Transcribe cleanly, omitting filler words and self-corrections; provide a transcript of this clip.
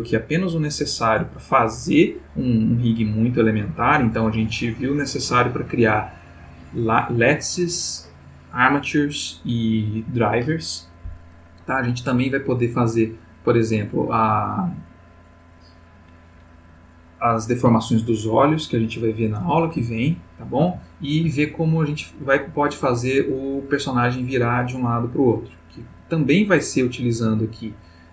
que apenas o necessário para fazer um rig muito elementar. Então a gente viu o necessário para criar lattices, armatures e drivers. Tá? A gente também vai poder fazer, por exemplo, as deformações dos olhos, que a gente vai ver na aula que vem, tá bom? E ver como a gente pode fazer o personagem virar de um lado para o outro, que também vai ser utilizando aqui